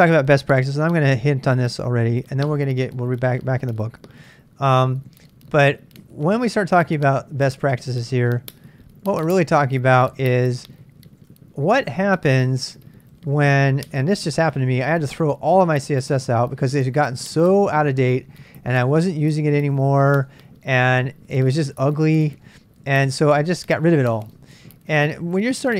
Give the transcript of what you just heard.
talking about best practices. I'm going to hint on this already, and then we'll be back in the book. But when we start talking about best practices here, what we're really talking about is what happens when, and this just happened to me, I had to throw all of my CSS out because it had gotten so out of date and I wasn't using it anymore and it was just ugly. And so I just got rid of it all. And when you're starting